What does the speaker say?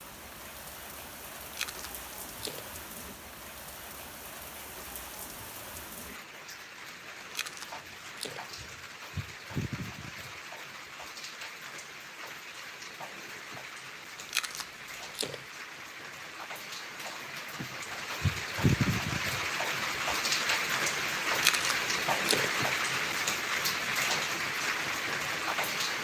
(no speech)